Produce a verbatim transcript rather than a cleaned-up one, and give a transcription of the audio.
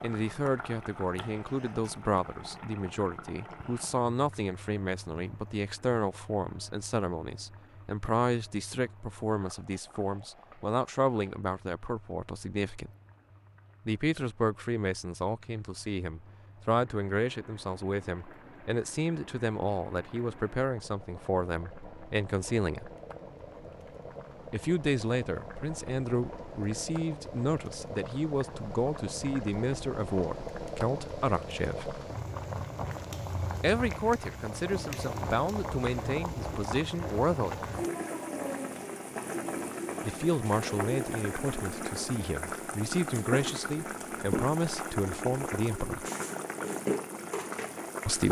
In the third category, he included those brothers, the majority, who saw nothing in Freemasonry but the external forms and ceremonies, and prized the strict performance of these forms without troubling about their purport or significance. The Petersburg Freemasons all came to see him, tried to ingratiate themselves with him, and it seemed to them all that he was preparing something for them, and concealing it. A few days later, Prince Andrew received notice that he was to go to see the Minister of War, Count Arakchev. Every courtier considers himself bound to maintain his position worthily. The Field Marshal made an appointment to see him, received him graciously, and promised to inform the Emperor.